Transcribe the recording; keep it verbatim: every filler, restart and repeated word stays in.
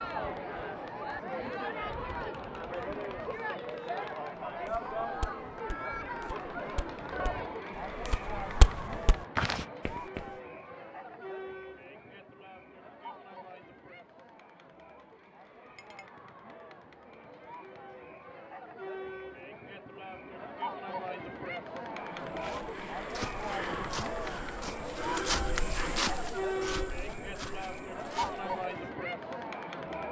(no speech)